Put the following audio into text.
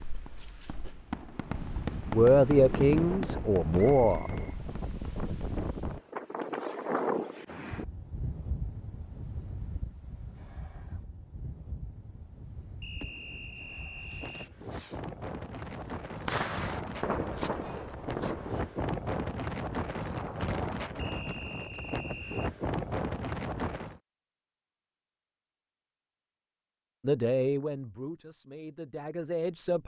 Worthier kings or more? The day when Brutus made the dagger's edge Sir